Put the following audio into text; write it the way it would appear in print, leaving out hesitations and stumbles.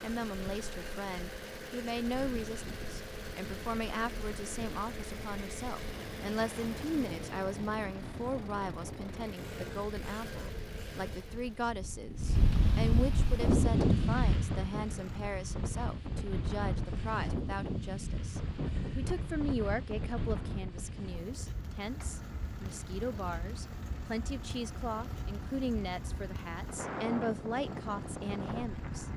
and then unlaced her friend, who made no resistance, and performing afterwards the same office upon herself. In less than 2 minutes, I was miring 4 rivals contending for the golden apple, like the 3 goddesses, and which would have set at defiance the handsome Paris himself to adjudge the prize without injustice. We took from New York a couple of canvas canoes, tents, mosquito bars, plenty of cheesecloth, including nets for the hats, and both light cots and hammocks.